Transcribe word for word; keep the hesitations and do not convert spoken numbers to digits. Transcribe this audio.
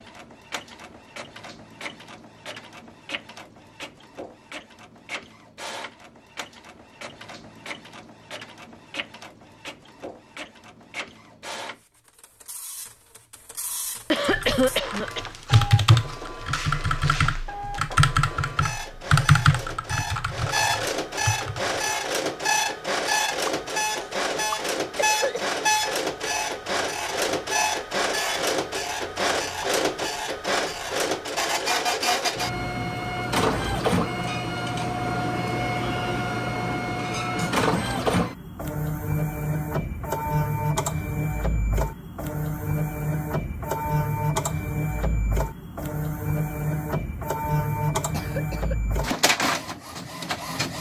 (no speech)